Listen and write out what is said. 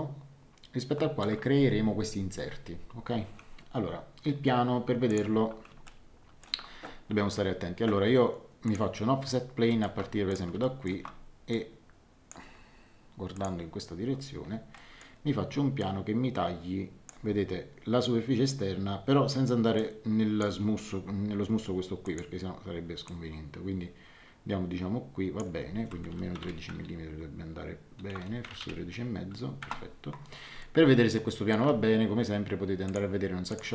rispetto al quale creeremo questi inserti, ok? Allora, il piano, per vederlo dobbiamo stare attenti. Allora io mi faccio un offset plane a partire per esempio da qui e guardando in questa direzione mi faccio un piano che mi tagli, vedete, la superficie esterna, però senza andare nello smusso questo qui, perché sennò sarebbe sconveniente. Quindi andiamo, diciamo, qui, va bene, quindi un meno 13 mm dovrebbe andare bene, forse 13,5, perfetto. Per vedere se questo piano va bene, come sempre potete andare a vedere un section